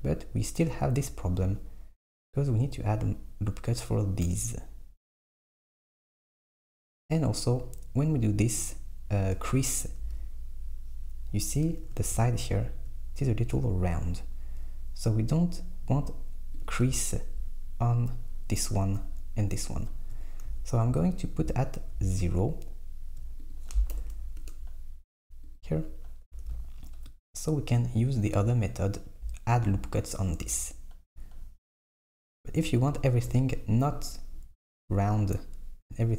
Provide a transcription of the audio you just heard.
but we still have this problem because we need to add loop cuts for these. And also when we do this crease, you see the side here, it is a little round, so we don't want crease on this one and this one. So I'm going to put at 0 here, so we can use the other method, add loop cuts on this. But if you want everything not round, everything